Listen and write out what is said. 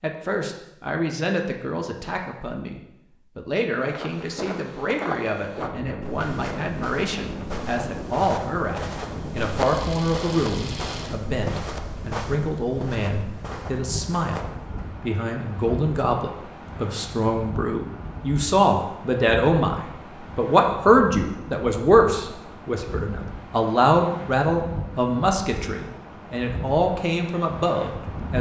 At first I resented the girl's attack upon me, but later I came to see the bravery of it, and it won my admiration, as had all her act." In a far corner of the room a bent and wrinkled old man hid a smile behind a golden goblet of strong brew. "You saw the dead Omai, but what heard you that was worse?" whispered another. "A loud rattle of musketry, and it all came from above as